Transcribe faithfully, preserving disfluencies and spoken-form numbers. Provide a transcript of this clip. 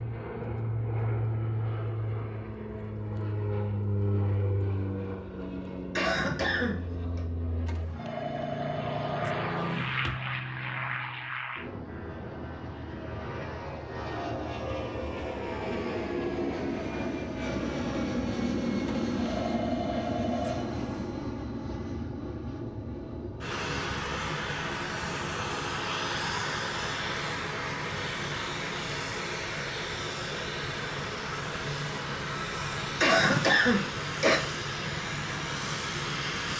(no speech)